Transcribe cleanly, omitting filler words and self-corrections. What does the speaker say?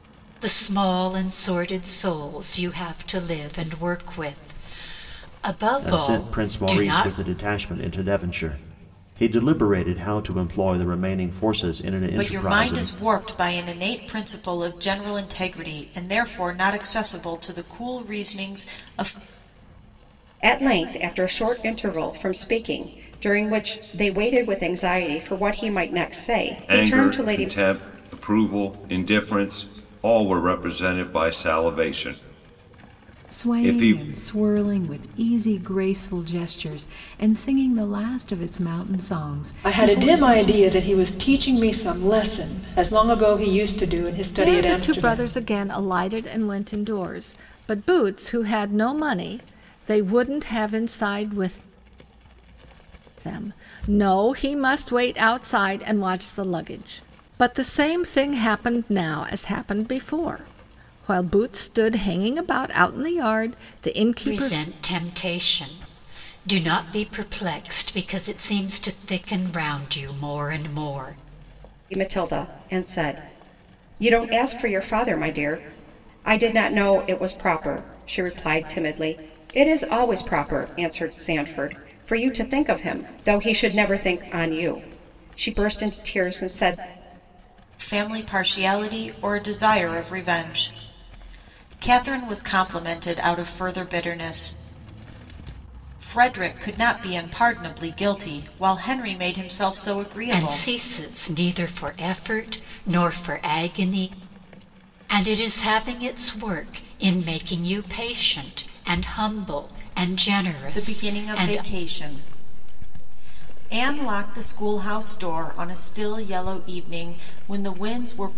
the small and sordid souls you have to live and work with. Above all, sent Prince Maurice with a detachment into Devonshire. He deliberated how to employ the remaining forces in an enterprise. But your mind is warped by an innate principle of general integrity, and therefore not accessible to the cool reasonings of... At length, after a short interval from speaking, during which they waited with anxiety for what he might next say, he turned to Lady... contempt, approval, indifference, all were represented by salivation. Swaying and swirling with easy, graceful gestures, and singing the last of its mountain songs. I had a dim idea that he was teaching me some lesson, as long ago he used to do in his study at Amsterdam. The two brothers again alighted and went indoors, but Boots, who had no money, they wouldn't have inside with them. No, he must wait outside and watch the luggage. But the same thing happened now as happened before. While Boots stood hanging about out in the yard, the innkeeper... Resent temptation. Do not be perplexed, because it seems to thicken round you more and more. Matilda, and said, "You don't ask for your father, my dear." "I did not know it was proper," she replied timidly. "It is always proper," answered Sandford, "for you to think of him, though he should never think on you." She burst into tears and said, "Family partiality or a desire of revenge." Catherine was complimented out of further bitterness. Frederick could not be unpardonably guilty, while Henry made himself so agreeable. And ceases neither for effort nor for agony, and it is having its work in making you patient and humble and generous. The beginning of vacation. Anne locked the schoolhouse door on a still yellow evening when the winds were